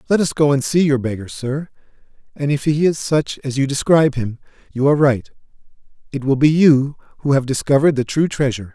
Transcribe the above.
Let us go and see your beggar, sir, and if he is such as you describe him, you are right. It will be you who have discovered the true treasure.